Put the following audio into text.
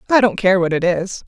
I don't care what it is.